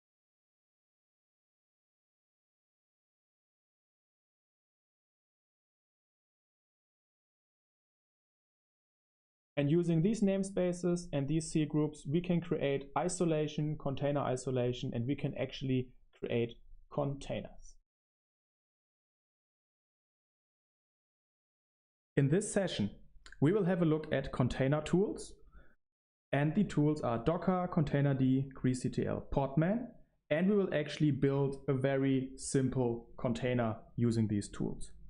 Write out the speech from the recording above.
And using these namespaces and these C groups, we can create isolation, container isolation, and we can actually create containers. In this session, we will have a look at container tools. And the tools are Docker, Containerd, greasectl, Podman. And we will actually build a very simple container using these tools.